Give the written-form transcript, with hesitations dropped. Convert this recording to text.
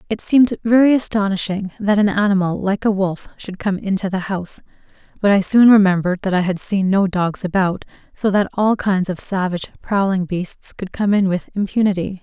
It seemed very astonishing that an animal like a wolf should come into the house, but I soon remembered that I had seen no dogs about, so that all kinds of savage, prowling beasts could come in with impunity.